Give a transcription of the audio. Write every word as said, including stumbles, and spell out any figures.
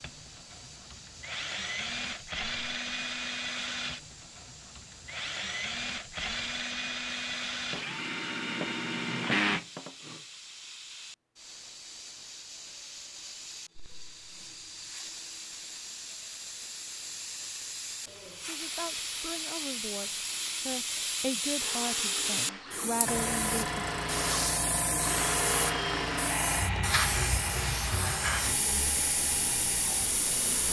About spring overboard for a good-hearted thing, rather than wicked.